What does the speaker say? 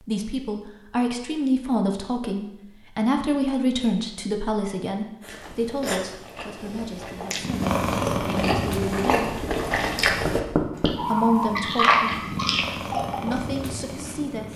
These people are extremely fond of talking, and after we had returned to the palace again, they told us that Her Majesty had sent among them talking. Nothing succeeded.